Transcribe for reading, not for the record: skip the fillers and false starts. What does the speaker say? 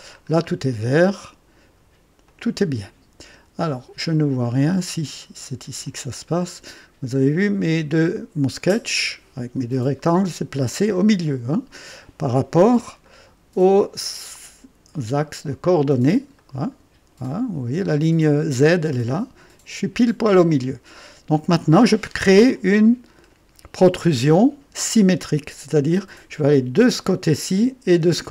Là, tout est vert. Tout est bien. Alors, je ne vois rien. Si, c'est ici que ça se passe. Vous avez vu mon sketch, avec mes 2 rectangles, c'est placé au milieu, hein, par rapport aux axes de coordonnées. Hein, hein, vous voyez, la ligne Z, elle est là. Je suis pile poil au milieu. Donc maintenant, je peux créer une protrusion symétrique, c'est-à-dire je vais aller de ce côté-ci et de ce côté.